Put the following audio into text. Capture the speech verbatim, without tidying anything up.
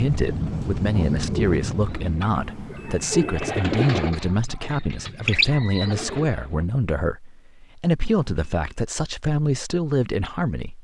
hinted, with many a mysterious look and nod, that secrets endangering the domestic happiness of every family in the square were known to her, and appealed to the fact that such families still lived in harmony